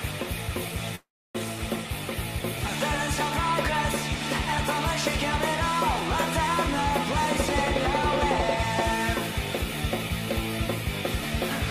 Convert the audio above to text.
(no speech)